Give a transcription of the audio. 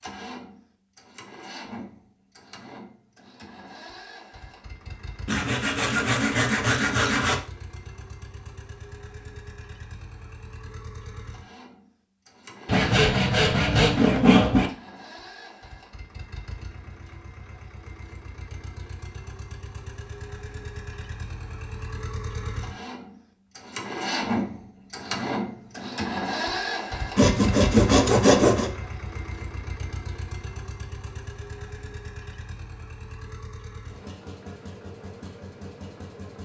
(no speech)